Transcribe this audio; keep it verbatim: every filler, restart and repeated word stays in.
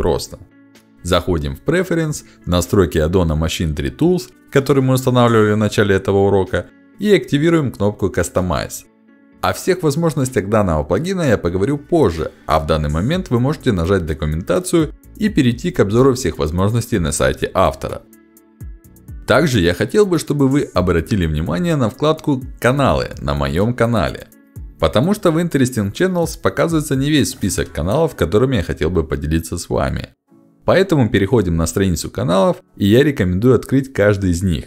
просто. Заходим в Preference, в настройки Addon Machine Tree Tools, которые мы устанавливали в начале этого урока, и активируем кнопку Customize. О всех возможностях данного плагина я поговорю позже, а в данный момент вы можете нажать документацию и перейти к обзору всех возможностей на сайте автора. Также я хотел бы, чтобы вы обратили внимание на вкладку «Каналы» на моем канале. Потому что в Interesting Channels показывается не весь список каналов, которыми я хотел бы поделиться с вами. Поэтому переходим на страницу каналов, и я рекомендую открыть каждый из них.